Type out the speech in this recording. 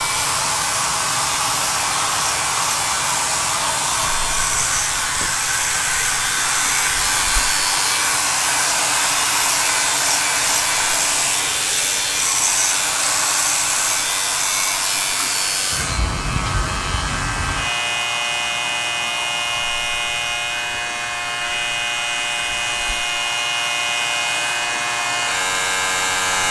(no speech)